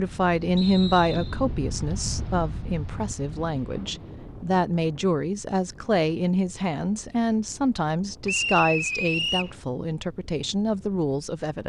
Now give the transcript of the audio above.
fortified in him by a copiousness of impressive language that made juries as clay in his hands and sometimes disguised a doubtful interpretation of the rules of evidence.